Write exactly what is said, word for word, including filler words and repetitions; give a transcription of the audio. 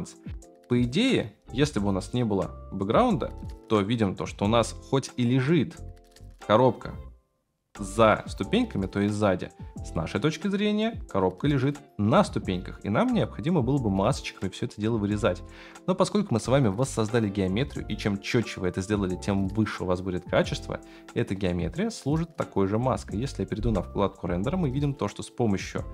По идее, если бы у нас не было бэкграунда, то видим то, что у нас хоть и лежит коробка за ступеньками, то есть сзади, с нашей точки зрения коробка лежит на ступеньках, и нам необходимо было бы масочками все это дело вырезать. Но поскольку мы с вами воссоздали геометрию, и чем четче вы это сделали, тем выше у вас будет качество, эта геометрия служит такой же маской. Если я перейду на вкладку рендера, мы видим то, что с помощью